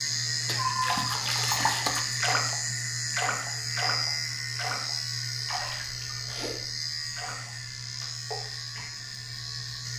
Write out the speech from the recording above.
(no speech)